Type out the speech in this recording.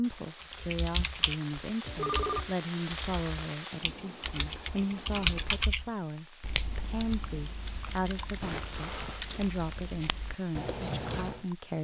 impulse of curiosity and of interest led him to follow her at a distance, when he saw her pick a flower, a pansy, out of her basket, and drop it into the current, which caught and carried